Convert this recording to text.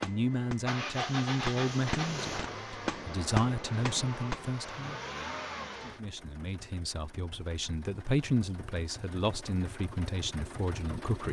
New man's antagonism into old methods, a desire to know something at first hand. The commissioner made to himself the observation that the patrons of the place had lost in the frequentation of fraudulent cookery.